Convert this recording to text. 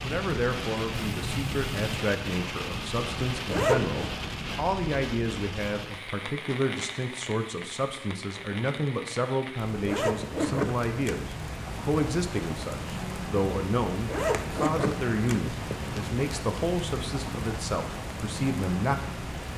Whatever therefore be the secret abstract nature of substance in general, all the ideas we have of particular distinct sorts of substances are nothing but several combinations of simple ideas, coexisting as such, though unknown, cause of their union, which makes the whole subsist of itself, perceive them not,